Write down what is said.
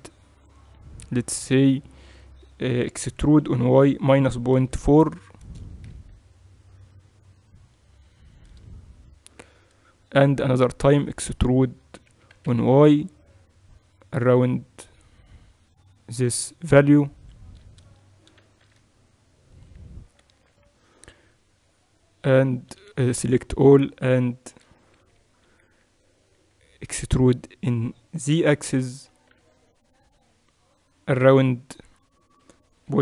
let's say extrude on y minus 0.4 and another time extrude on y around this value, and select all and extrude in z axis around